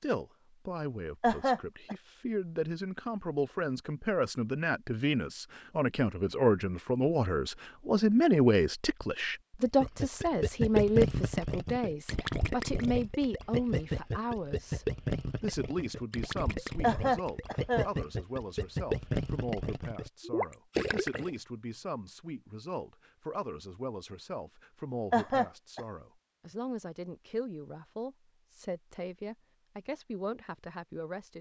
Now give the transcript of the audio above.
Still, by way of postscript, he feared that his incomparable friend's comparison of the gnat to Venus, on account of its origin from the waters, was in many ways ticklish. The doctor says he may live for several days, but it may be only for hours. This at least would be some sweet result, for others as well as herself, from all her past sorrow. This at least would be some sweet result, for others as well as herself, from all her past sorrow. As long as I didn't kill you, Raffle, said Tavia, I guess we won't have to have you arrested